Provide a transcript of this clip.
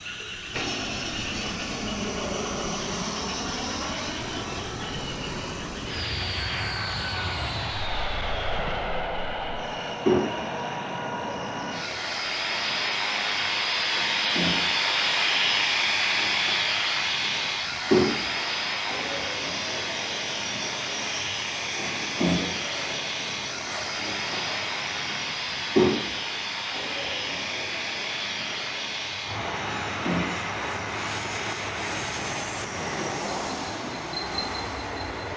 (no speech)